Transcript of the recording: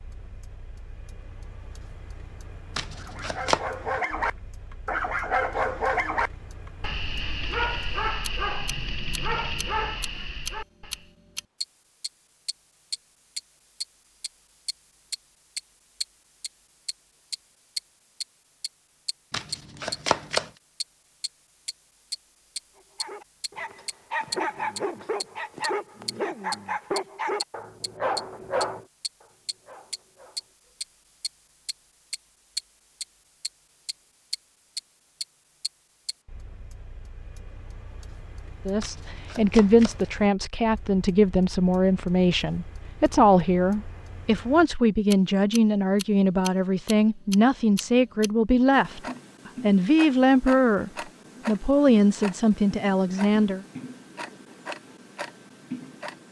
This and convince the tramp's captain to give them some more information. It's all here. If once we begin judging and arguing about everything, nothing sacred will be left. And vive l'Empereur! Napoleon said something to Alexander.